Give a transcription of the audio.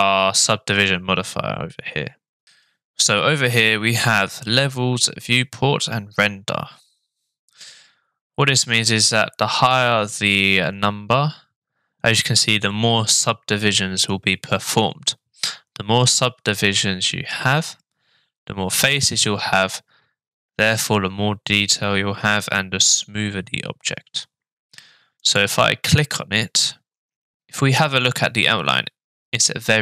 our subdivision modifier over here. So over here we have levels, viewport, and render. What this means is that the higher the number, as you can see, the more subdivisions will be performed. The more subdivisions you have, the more faces you'll have, therefore the more detail you'll have and the smoother the object. So if I click on it, if we have a look at the outline, it's very